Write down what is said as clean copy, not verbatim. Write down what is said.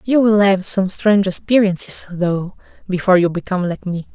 You will have some strange experiences, though, before you become like me.